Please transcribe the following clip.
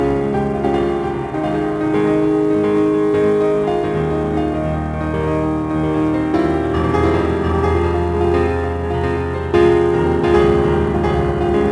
(no speech)